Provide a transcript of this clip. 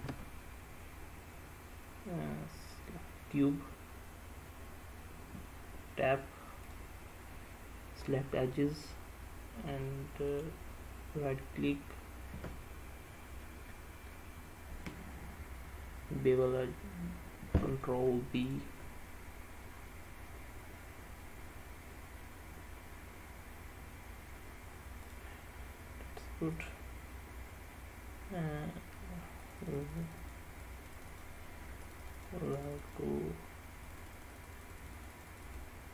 cube, tap, select edges and right click, bevel edge, Control B, that's good. We'll have to